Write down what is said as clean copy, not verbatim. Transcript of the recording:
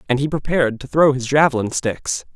and he prepared to throw his javelin sticks.